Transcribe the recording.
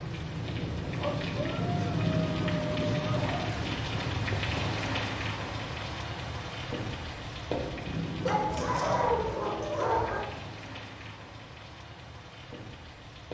(no speech)